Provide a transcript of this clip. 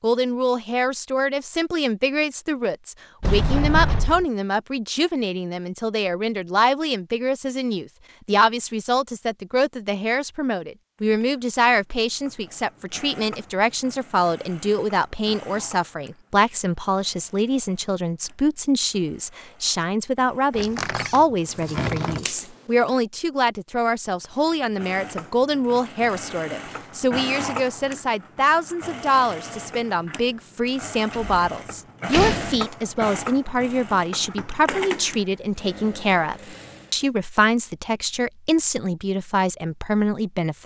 Golden Rule Hair Restorative simply invigorates the roots, waking them up, toning them up, rejuvenating them until they are rendered lively and vigorous as in youth. The obvious result is that the growth of the hair is promoted. We remove desire of patients we accept for treatment if directions are followed and do it without pain or suffering. Blacks and polishes ladies' and children's boots and shoes. Shines without rubbing, always ready for use. We are only too glad to throw ourselves wholly on the merits of Golden Rule Hair Restorative. So we years ago set aside thousands of dollars to spend on big free sample bottles. Your feet, as well as any part of your body, should be properly treated and taken care of. She refines the texture, instantly beautifies, and permanently benefits.